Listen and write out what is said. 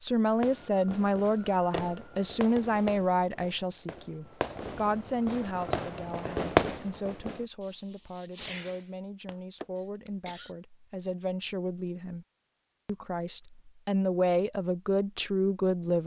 Sir Melias said: My lord Galahad, as soon as I may ride I shall seek you. God send you health, said Galahad, and so took his horse and departed, and rode many journeys forward and backward, as adventure would lead him, Christ, and the way of a good true good liver.